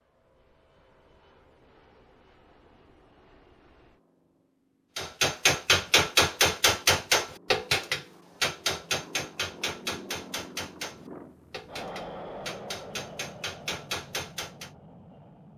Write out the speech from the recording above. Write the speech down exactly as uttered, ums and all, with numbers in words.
(no speech)